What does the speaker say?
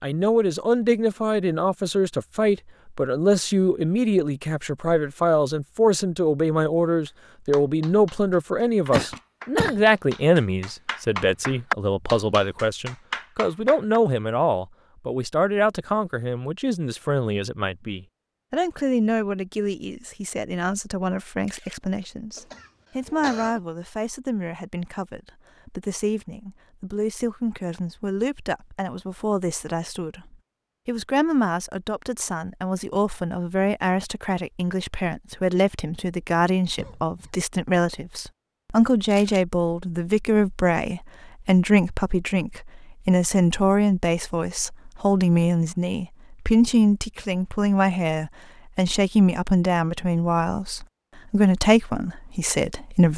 I know it is undignified in officers to fight, but unless you immediately capture Private Files and force him to obey my orders, there will be no plunder for any of us." "Not exactly enemies," said Betsy, a little puzzled by the question, "'cause we don't know him at all, but we started out to conquer him, which isn't as friendly as it might be." "I don't clearly know what a ghillie is," he said in answer to one of Frank's explanations. Since my arrival, the face of the mirror had been covered, but this evening the blue silken curtains were looped up, and it was before this that I stood. He was Grandmamma's adopted son and was the orphan of very aristocratic English parents who had left him to the guardianship of distant relatives. Uncle J.J. bawled "the Vicar of Bray" and "drink, puppy, drink" in a stentorian bass voice, holding me on his knee, pinching, tickling, pulling my hair, and shaking me up and down between whiles. "I'm going to take one," he said, in a